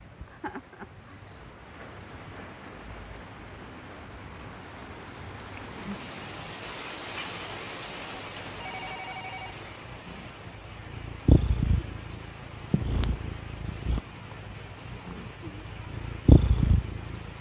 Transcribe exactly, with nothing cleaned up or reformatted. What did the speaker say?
(no speech)